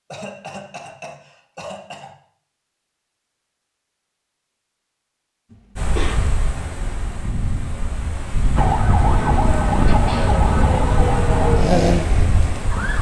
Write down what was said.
(no speech)